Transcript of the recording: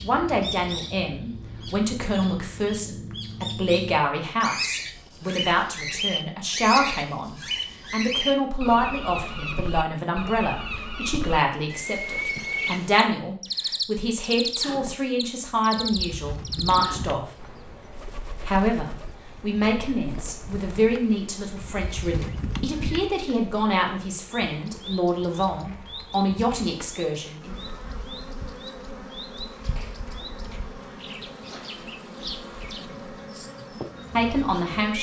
One day Daniel M. went to Colonel Macpherson at Blairgowrie House. When about to return, a shower came on, and the Colonel politely offered him the loan of an umbrella, which he gladly accepted, and Daniel, with his head 2 or 3 inches higher than usual, marched off. However, we may commence with a very neat little French riddle. It appeared that he had gone out with his friend, Lord Lavon, on a yachting excursion. Taken on the Hampshire